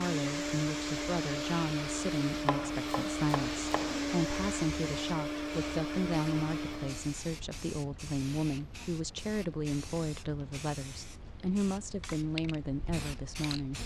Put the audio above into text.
parlor in which his brother John was sitting in expectant silence, and passing through the shop, looked up and down the marketplace in search of the old lame woman who was charitably employed to deliver letters, and who must have been lamer than ever this morning.